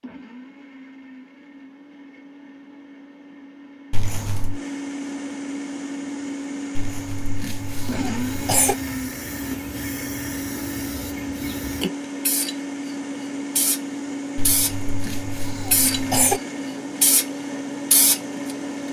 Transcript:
(no speech)